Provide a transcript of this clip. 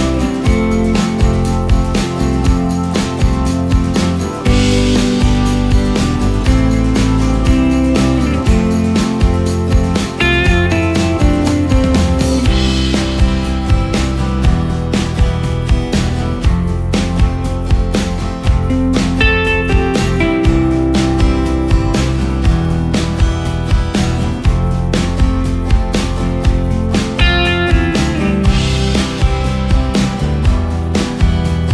(no speech)